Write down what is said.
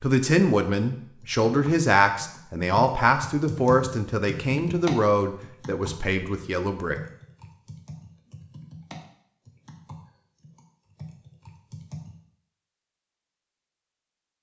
So the Tin Woodman shouldered his axe, and they all passed through the forest until they came to the road that was paved with yellow brick.